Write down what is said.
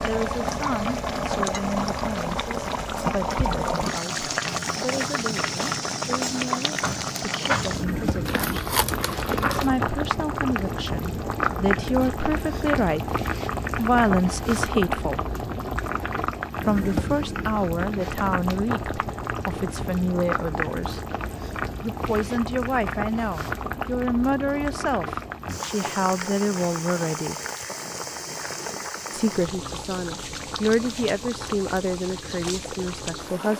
There is a sun serving in the plains, but he doesn't bite. There is a baby, there is no life, but she doesn't visit him. It's my personal conviction that you are perfectly right. Violence is hateful. From the first hour the town reeked of its familiar odors. You poisoned your wife, I know. You're a murderer yourself. She held the revolver ready. Secret, Mr. Sonnet. Nor did he ever seem other than a courteous and respectful husband.